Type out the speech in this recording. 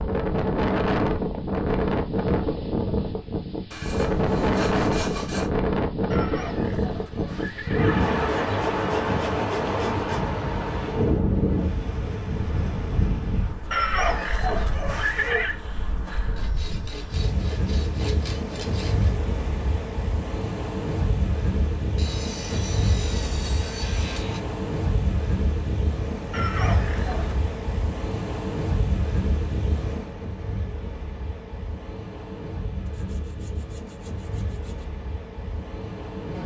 (no speech)